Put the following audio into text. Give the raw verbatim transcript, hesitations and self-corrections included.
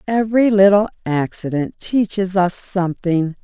Every little accident teaches us something.